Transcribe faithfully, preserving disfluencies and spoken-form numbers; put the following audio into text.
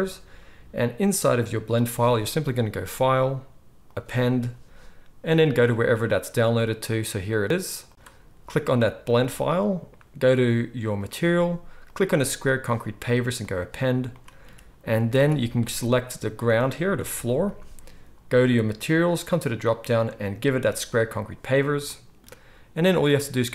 And inside of your blend file, you're simply going to go File, Append, and then go to wherever that's downloaded to. So here it is. Click on that blend file, go to your material, click on the square concrete pavers and go Append. And then you can select the ground here, the floor. Go to your materials, come to the drop down and give it that square concrete pavers. And then all you have to do is